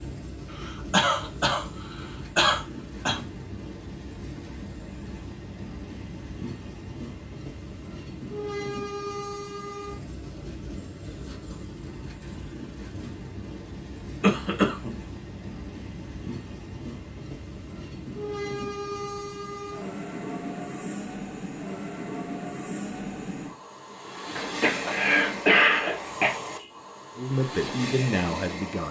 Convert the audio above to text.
That even now had begun.